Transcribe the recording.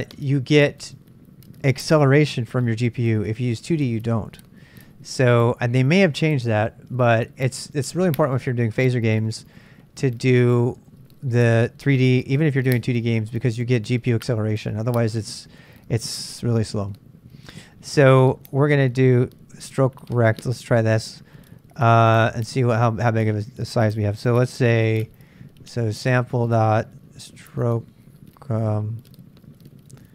you get acceleration from your GPU. If you use 2D, you don't. So, and they may have changed that, but it's really important if you're doing phaser games to do the 3D, even if you're doing 2D games, because you get GPU acceleration. Otherwise, it's really slow. So we're gonna do stroke rect. Let's try this and see how big of a size we have. So let's say sample dot stroke.